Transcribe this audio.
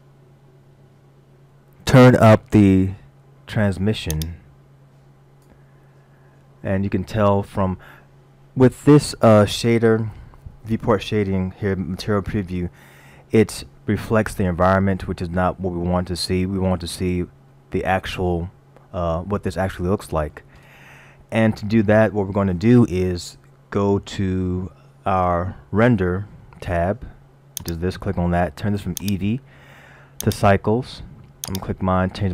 turn up the transmission, and you can tell from with this shader, viewport shading here, material preview, it reflects the environment, which is not what we want to see. We want to see the actual what this actually looks like. And to do that, what we're going to do is go to our render tab, which is this, click on that, turn this from Eevee to cycles. I'm going to click mine, change